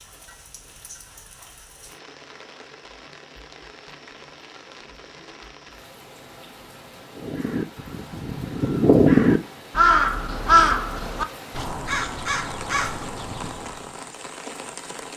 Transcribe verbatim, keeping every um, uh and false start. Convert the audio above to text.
(no speech)